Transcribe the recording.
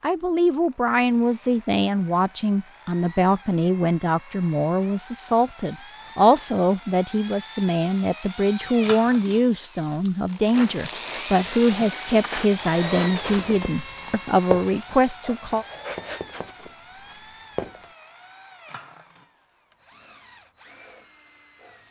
I believe O'Brien was the man watching on the balcony when Dr. Moore was assaulted. Also, that he was the man at the bridge who warned you, Stone, of danger, but who has kept his identity hidden. Of a request to call.